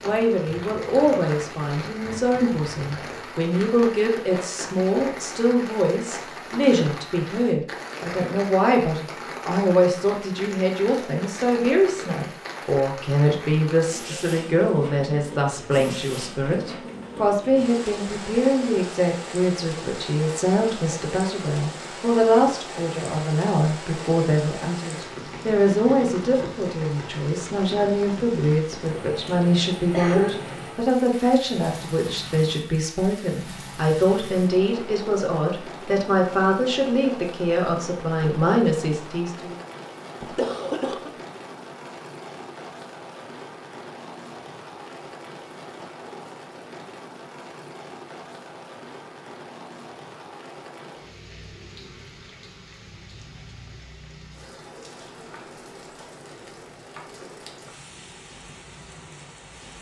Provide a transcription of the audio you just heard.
Waverley will always find in his own bosom, when he will give its small, still voice leisure to be heard. I don't know why, but I always thought that you had your things so very snug. Or can it be this silly girl that has thus blanked your spirit? Crosby had been preparing the exact words with which he assailed Mr. Butterwell for the last quarter of an hour before they were uttered. There is always a difficulty in the choice, not only of the words with which money should be borrowed, but of the fashion after which they should be spoken. I thought, indeed, it was odd that my father should leave the care of supplying my necessities to